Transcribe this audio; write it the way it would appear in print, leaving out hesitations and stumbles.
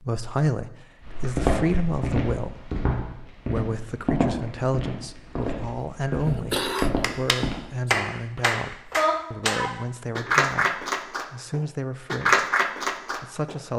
most highly is the freedom of the will, wherewith the creatures of intelligence, both all and only, were and are endowed, the road whence they were glad, as soon as they were free. With such a